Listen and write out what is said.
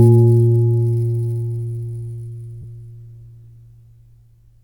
(no speech)